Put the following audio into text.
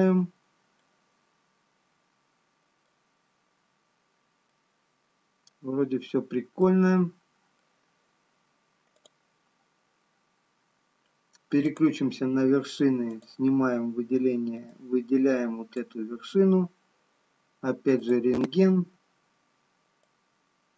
Вроде все прикольно. Переключимся на вершины, снимаем выделение, выделяем вот эту вершину. Опять же рентген.